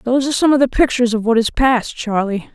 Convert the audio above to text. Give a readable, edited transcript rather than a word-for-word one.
Those are some of the pictures of what is past, Charlie.